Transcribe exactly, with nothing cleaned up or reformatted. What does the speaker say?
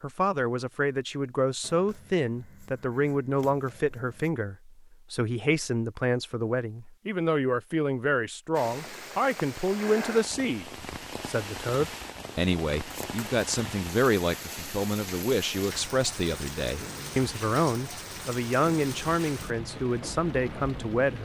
Her father was afraid that she would grow so thin that the ring would no longer fit her finger, so he hastened the plans for the wedding. "Even though you are feeling very strong, I can pull you into the sea," said the toad. "Anyway, you've got something very like the fulfillment of the wish you expressed the other day." Dreams of her own, of a young and charming prince who would someday come to wed her.